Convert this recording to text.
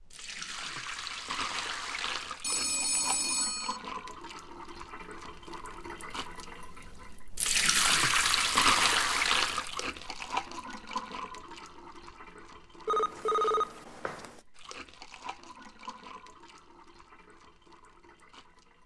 (no speech)